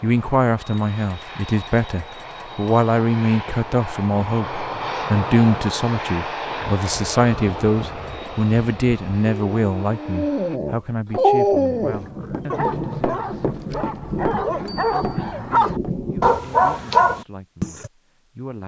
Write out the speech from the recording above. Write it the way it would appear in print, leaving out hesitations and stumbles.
You inquire after my health. It is better, but while I remain cut off from all hope, and doomed to solitude, or the society of those who never did and never will like me, how can I be cheerful and well? Nothing to deserve the suffering. You are innately just like me. You are